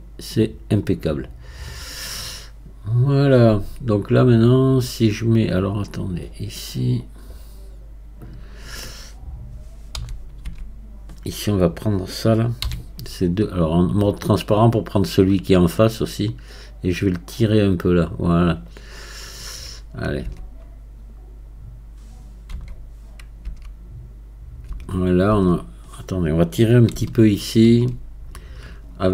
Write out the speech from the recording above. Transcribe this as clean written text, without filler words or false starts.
c'est impeccable. Voilà, donc là maintenant si je mets, alors attendez, ici on va prendre ça là, c'est deux, alors en mode transparent pour prendre celui qui est en face aussi, et je vais le tirer un peu là, voilà, allez, voilà, attendez, on va tirer un petit peu ici.